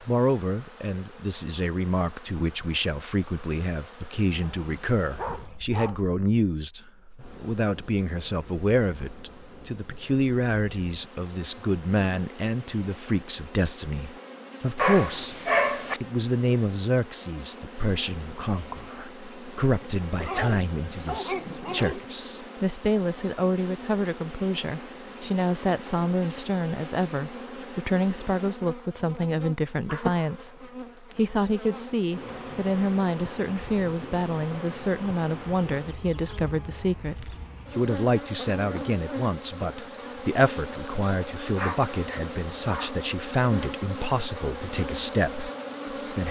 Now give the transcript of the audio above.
Moreover, and this is a remark to which we shall frequently have occasion to recur, she had grown used, without being herself aware of it, to the peculiarities of this good man and to the freaks of destiny. Of course, it was the name of Xerxes, the Persian conqueror, corrupted by time into this Cherkis. Miss Bayliss had already recovered her composure. She now sat sombre and stern as ever, returning Spargo's look with something of indifferent defiance. He thought he could see that in her mind a certain fear was battling with a certain amount of wonder that he had discovered the secret. He would have liked to set out again at once, but the effort required to fill the bucket had been such that she found it impossible to take a step.